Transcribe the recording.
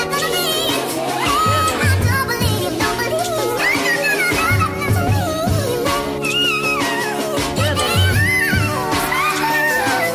(no speech)